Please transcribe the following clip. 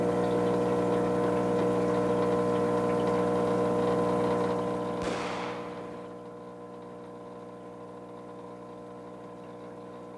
(no speech)